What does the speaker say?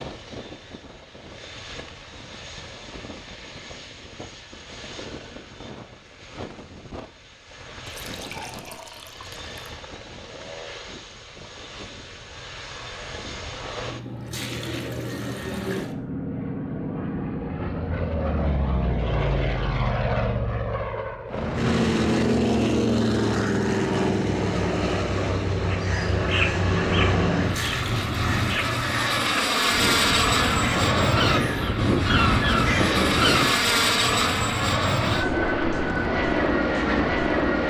(no speech)